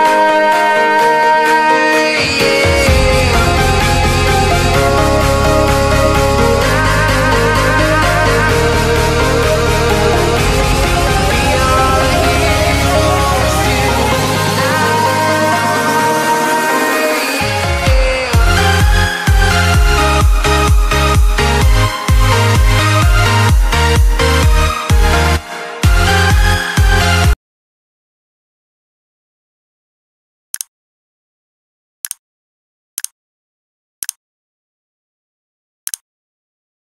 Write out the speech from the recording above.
(no speech)